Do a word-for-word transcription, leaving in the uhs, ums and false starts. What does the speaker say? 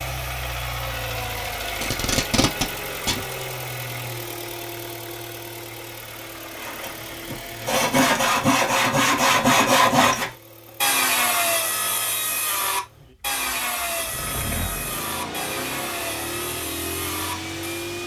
(no speech)